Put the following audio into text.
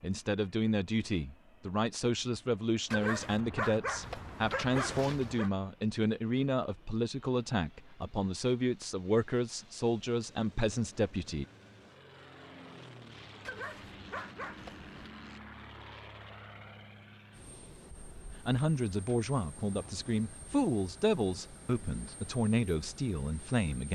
Instead of doing their duty, the right socialist revolutionaries and the cadets have transformed the Duma into an arena of political attack upon the Soviets of workers, soldiers, and peasants' deputy. And hundreds of bourgeois called up to scream, "Fools! Devils!" opened a tornado of steel and flame against